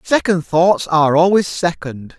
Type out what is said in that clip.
Second thoughts are always second.